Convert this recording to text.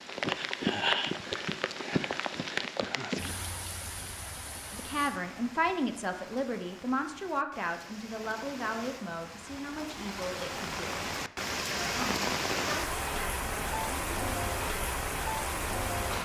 Cavern, and finding itself at liberty, the monster walked out into the lovely Valley of Mo to see how much evil it could do.